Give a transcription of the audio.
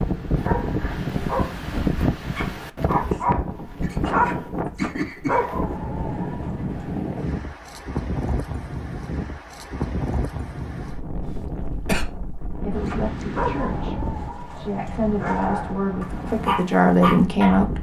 It was left to the church. She accidentally used word with the pick of the jar lid and came out.